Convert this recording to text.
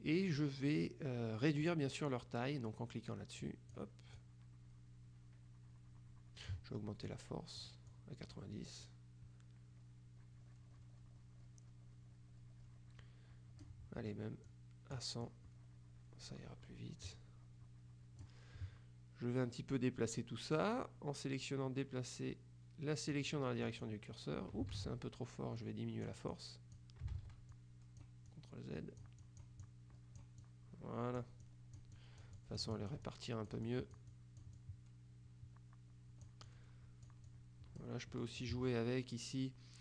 Et je vais réduire bien sûr leur taille, donc en cliquant là-dessus, hop. Je vais augmenter la force à 90. Allez, même à 100, ça ira plus vite. Je vais un petit peu déplacer tout ça, en sélectionnant déplacer la sélection dans la direction du curseur. Oups, c'est un peu trop fort, je vais diminuer la force. CTRL Z. Voilà. De toute façon, elle les répartir un peu mieux. Voilà, je peux aussi jouer avec ici